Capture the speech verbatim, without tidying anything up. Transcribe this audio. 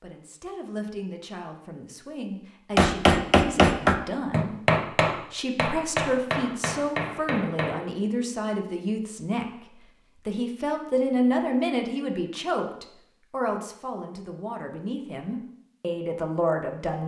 But instead of lifting the child from the swing, as she had easily done, she pressed her feet so firmly on either side of the youth's neck that he felt that in another minute he would be choked, or else fall into the water beneath him. Aid at the Lord of Dun